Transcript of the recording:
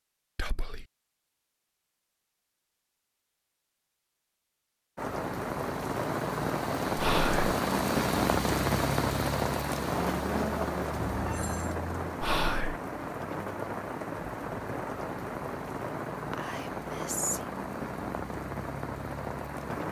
doubly.